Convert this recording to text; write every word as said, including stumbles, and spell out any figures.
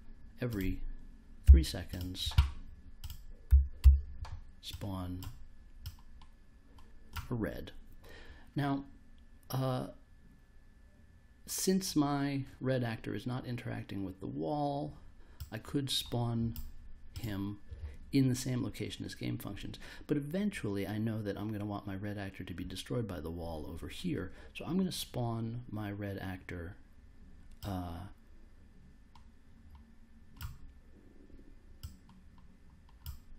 every three seconds spawn a red. Now, uh, since my red actor is not interacting with the wall, I could spawn him in the same location as game functions, but eventually I know that I'm going to want my red actor to be destroyed by the wall over here, so I'm going to spawn my red actor uh,